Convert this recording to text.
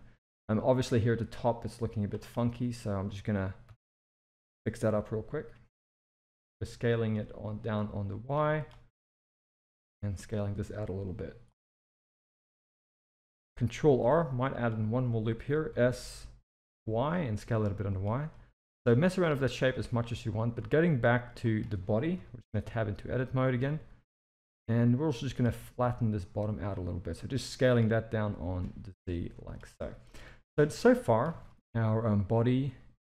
Obviously here at the top it's looking a bit funky, so I'm just gonna fix that up real quick. Just scaling it down on the Y and scaling this out a little bit. Control R might add in one more loop here, S, Y, and scale it a bit on the Y. So mess around with that shape as much as you want, but getting back to the body, we're just going to tab into edit mode again. And we're also just going to flatten this bottom out a little bit. So just scaling that down on the Z like so. So far, our body